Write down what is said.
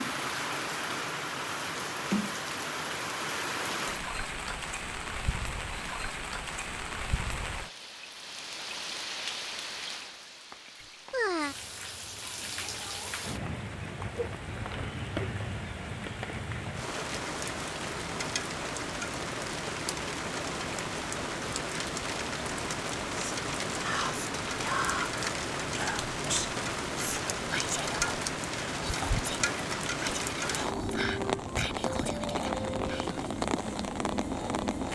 (no speech)